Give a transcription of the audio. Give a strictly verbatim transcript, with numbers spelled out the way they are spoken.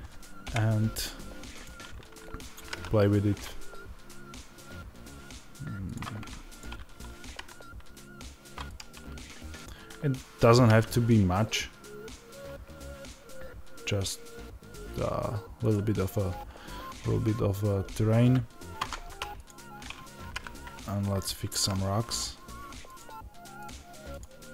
and play with it. It doesn't have to be much, just a little bit of a little bit of a terrain. And let's fix some rocks.